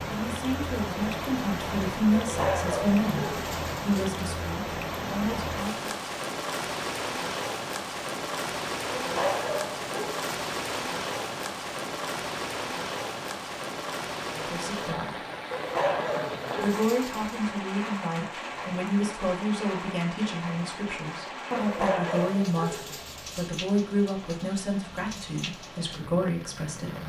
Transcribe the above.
St. Louis much contempt for the female sex as for men. He was discreet, always proud. Gregory taught him to read and write, and when he was 12 years old began teaching him the scriptures. Brought up by Gregorian model, but the boy grew up with no sense of gratitude, as Gregory expressed it.